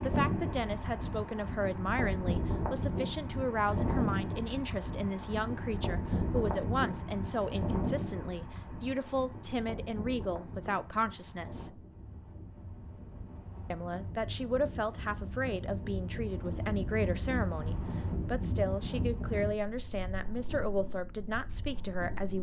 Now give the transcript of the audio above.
The fact that Dennis had spoken of her admiringly was sufficient to arouse in her mind an interest in this young creature who was at once, and so inconsistently, beautiful, timid, and regal without consciousness. Pamela that she would have felt half afraid of being treated with any greater ceremony, but still she could clearly understand that Mr. Oglethorpe did not speak to her as he